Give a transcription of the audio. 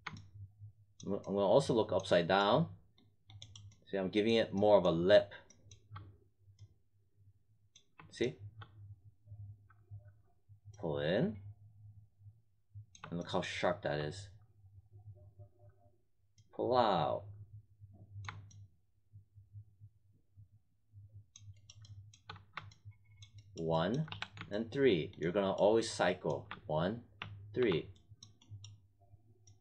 I'm going to also look upside down. See, I'm giving it more of a lip. See? Pull in. And look how sharp that is. Pull out. One and 3. You're going to always cycle. 1, 3.